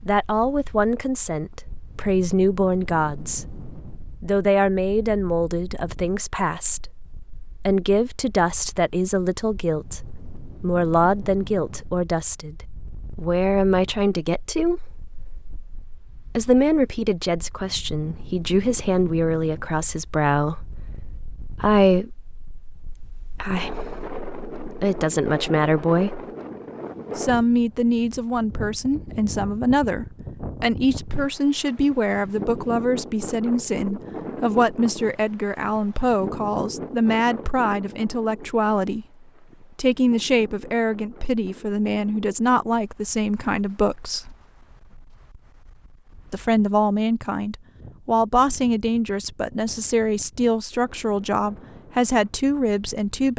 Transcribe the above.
that all with one consent praise newborn gods, though they are made and molded of things past, and give to dust that is a little guilt more laud than guilt o'erdusted. Where am I trying to get to? As the man repeated Jed's question, he drew his hand wearily across his brow. It doesn't much matter, boy. Some meet the needs of one person and some of another, and each person should beware of the book lover's besetting sin, of what Mr. Edgar Allan Poe calls the mad pride of intellectuality, taking the shape of arrogant pity for the man who does not like the same kind of books. The friend of all mankind, while bossing a dangerous but necessary steel structural job, has had 2 ribs and 2